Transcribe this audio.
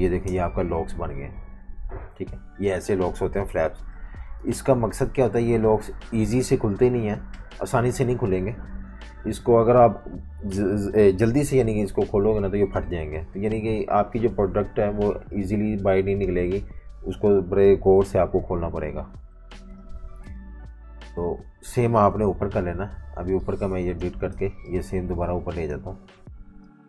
ये देखिए ये आपका लॉक्स बन गए, ठीक है। ये ऐसे लॉक्स होते हैं फ्लैप्स। इसका मकसद क्या होता है, ये लॉक्स ईजी से खुलते नहीं हैं, आसानी से नहीं खुलेंगे। इसको अगर आप जल्दी से यानी कि इसको खोलोगे ना तो ये फट जाएंगे, तो यानी कि आपकी जो प्रोडक्ट है वो इजीली बाहर नहीं निकलेगी, उसको बड़े गौर से आपको खोलना पड़ेगा। तो सेम आपने ऊपर का लेना। अभी ऊपर का मैं ये डिलीट करके ये सेम दोबारा ऊपर ले जाता हूँ।